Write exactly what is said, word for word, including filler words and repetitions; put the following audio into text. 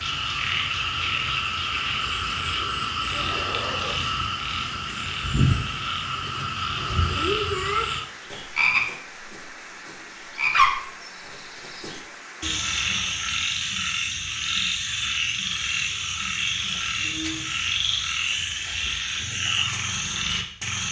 (no speech)